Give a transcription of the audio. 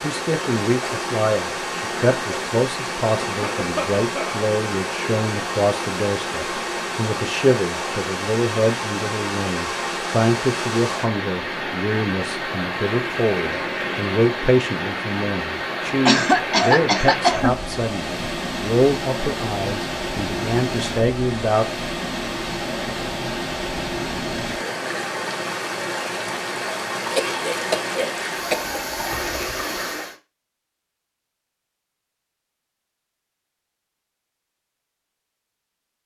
Two-stick and weak to fly out. Kept as close as possible to the bright glow which shone across the doorstep, and with a shiver took his little head into her wings, trying to forget hunger, weariness, and the bitter cold, and wait patiently for morning. There Pet stopped suddenly, rolled up her eyes, and began to stagger about